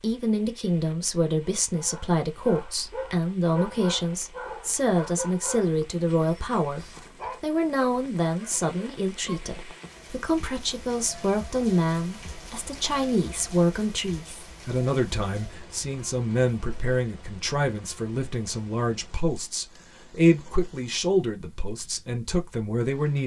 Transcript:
even in the kingdoms where their business supplied the courts, and on occasions served as an auxiliary to the royal power, they were now and then suddenly ill-treated. The Comprachicos worked on men as the Chinese work on trees. At another time, seeing some men preparing a contrivance for lifting some large posts, Abe quickly shouldered the posts and took them where they were needed.